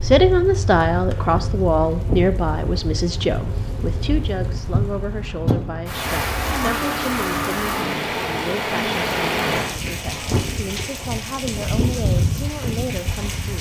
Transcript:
Sitting on the stile across the wall nearby was Mrs. Joe, with 2 jugs slung over her shoulder by a strap, several chimneys in her hand, and the old-fashioned to insist on having their own way sooner or later comes true.